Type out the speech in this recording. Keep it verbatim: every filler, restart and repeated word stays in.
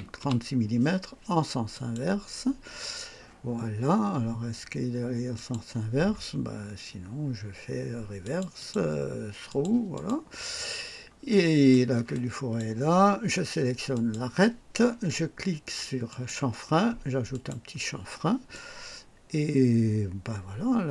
trente-six millimètres en sens inverse. Voilà, alors est-ce qu'il est en sens inverse? Bah, sinon je fais reverse, euh, through, voilà. Et la queue du fourré est là, je sélectionne l'arête, je clique sur chanfrein, j'ajoute un petit chanfrein, et ben voilà,